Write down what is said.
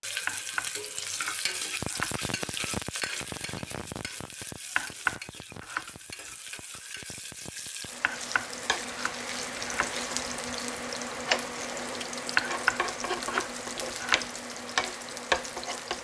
(no speech)